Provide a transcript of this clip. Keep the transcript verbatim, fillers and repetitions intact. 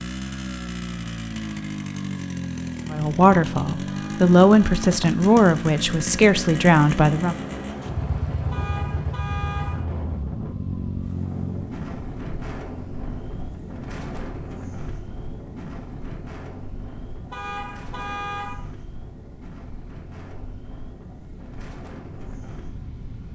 royal waterfall, the low and persistent roar of which was scarcely drowned by the rumble.